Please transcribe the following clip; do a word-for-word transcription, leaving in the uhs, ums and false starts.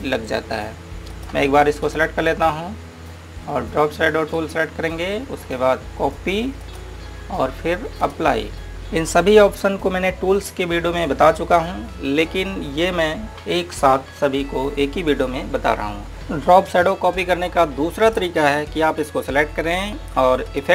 लग जाता है। मैं एक बार इसको सेलेक्ट कर लेता हूँ और ड्रॉप शैडो टूल सेलेक्ट करेंगे, उसके बाद कॉपी और फिर अप्लाई। इन सभी ऑप्शन को मैंने टूल्स के वीडियो में बता चुका हूँ, लेकिन ये मैं एक साथ सभी को एक ही वीडियो में बता रहा हूँ। ड्रॉप शैडो कॉपी करने का दूसरा तरीका है कि आप इसको सेलेक्ट करें और इफेक्ट